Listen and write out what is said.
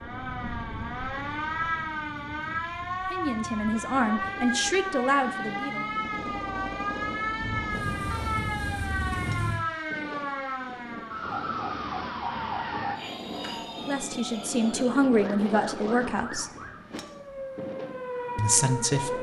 Pinioned him in his arm and shrieked aloud for the beetle. Lest he should seem too hungry when he got to the workhouse. Incentive